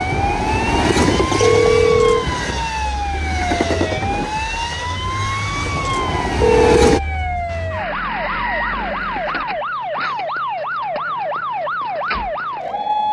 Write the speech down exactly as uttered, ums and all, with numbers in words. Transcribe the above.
(no speech)